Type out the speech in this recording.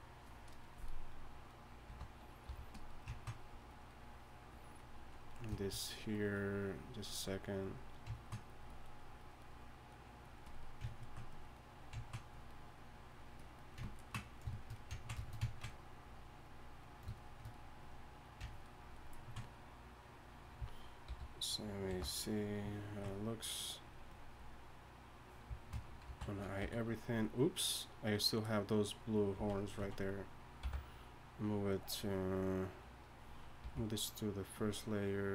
And this here, just a second. So let me see how it looks. I'm gonna hide everything. Oops, I still have those blue horns right there. Move it to move this to the first layer.